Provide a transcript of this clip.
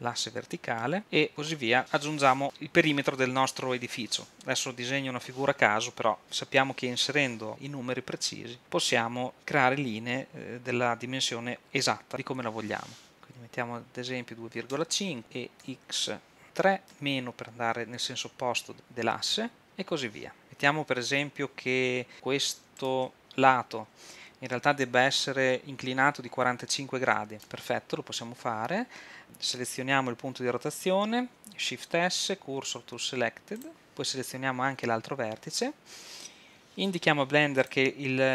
l'asse verticale e così via. Aggiungiamo il perimetro del nostro edificio. Adesso disegno una figura a caso, però sappiamo che inserendo i numeri precisi possiamo creare linee della dimensione esatta di come la vogliamo. Quindi mettiamo ad esempio 2,5 e x3 meno per andare nel senso opposto dell'asse e così via. Mettiamo per esempio che questo lato in realtà debba essere inclinato di 45 gradi. Perfetto, lo possiamo fare. Selezioniamo il punto di rotazione, Shift S, Cursor to Selected, poi selezioniamo anche l'altro vertice, indichiamo a Blender che il